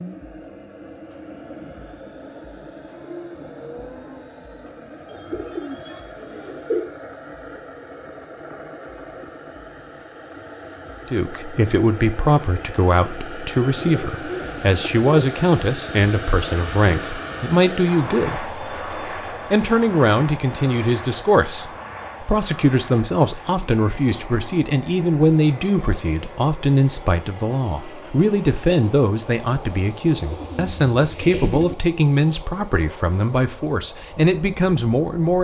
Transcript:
Duke if it would be proper to go out to receive her, as she was a countess and a person of rank. It might do you good. And turning round, he continued his discourse. Prosecutors themselves often refuse to proceed, and even when they do proceed, often in spite of the law, really defend those they ought to be accusing, less and less capable of taking men's property from them by force, and it becomes more and more